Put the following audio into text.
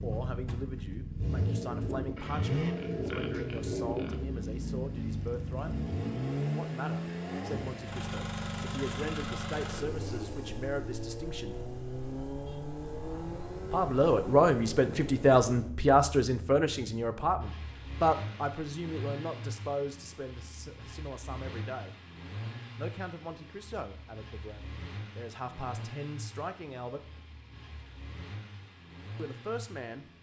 Or, having delivered you, make you sign a flaming parchment, surrendering your soul to him as Esau did his birthright? What matter, said Monte Cristo, if he has rendered the state services which merit this distinction? Parbleu, at Rome you spent 50,000 piastres in furnishings in your apartment, but I presume you are not disposed to spend a similar sum every day. No Count of Monte Cristo, added Lebrun. There is 10:30 striking, Albert. You are the first man